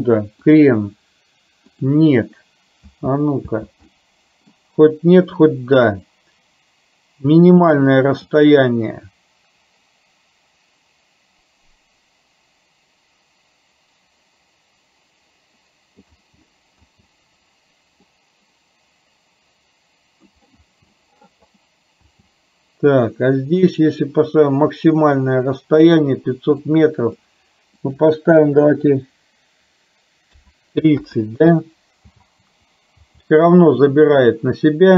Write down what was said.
Да, крен. Нет. А ну-ка. Хоть нет, хоть да. Минимальное расстояние. Так, а здесь, если поставим максимальное расстояние 500 метров, мы поставим, давайте, 30, да? Все равно забирает на себя.